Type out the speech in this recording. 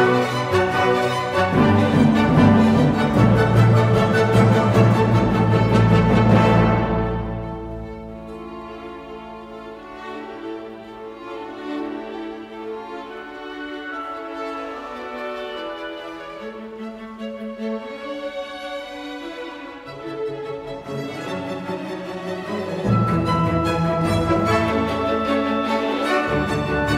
(no speech)